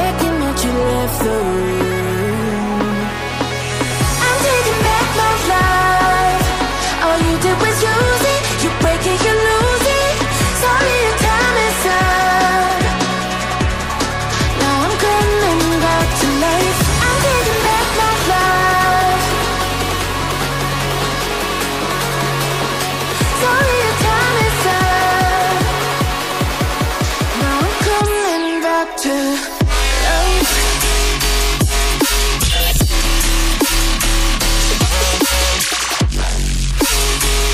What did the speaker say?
Thinking that you left the room. I'm taking back my life. All you did was use it. You break it, you lose it. Sorry, your time is up. Now I'm coming back to life. I'm taking back my life. Sorry, your time is up. Now I'm coming back to life.